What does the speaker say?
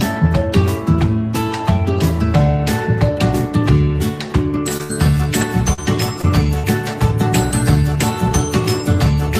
(no speech)